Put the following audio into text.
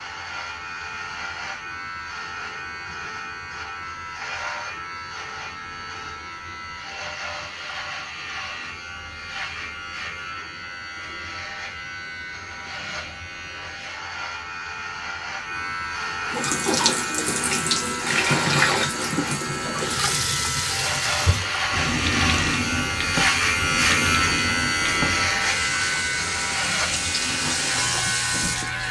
(no speech)